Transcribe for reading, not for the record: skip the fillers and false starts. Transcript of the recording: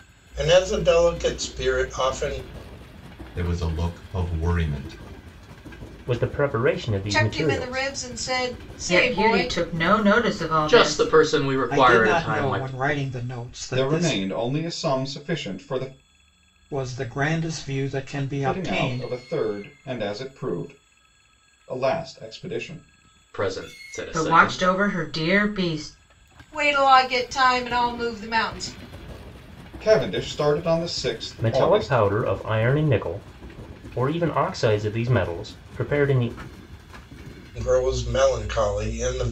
And as a delicate spirit often... There was a look of worriment. With the preparation of these materials. Checked him in the ribs and said, "Say, boy." He took no notice of all this. Just the person we require at a time like... I did not know when writing the notes that there remained only a sum sufficient for the... was the grandest view that can be obtained of a third, and as it proved, a last expedition. Present, said a second. Watched over her dear beast. Wait till I get time and I'll move the mountains. Cavendish started on the 6th of Metallic August. Powder of iron and nickel, or even oxides of these metals, prepared in the... grows melancholy in the